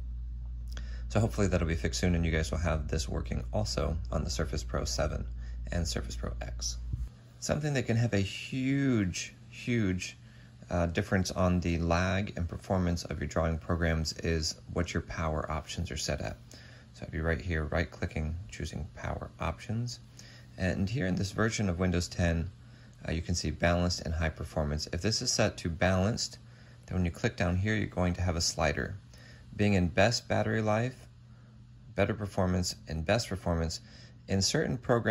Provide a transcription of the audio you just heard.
So hopefully that'll be fixed soon and you guys will have this working also on the Surface Pro 7 and Surface Pro X. Something that can have a huge difference on the lag and performance of your drawing programs is what your power options are set at. So I'll be right here, right-clicking, choosing Power Options. And here in this version of Windows 10, you can see Balanced and High Performance. If this is set to Balanced, then when you click down here, you're going to have a slider. Being in Best Battery Life, Better Performance, and Best Performance, in certain programs,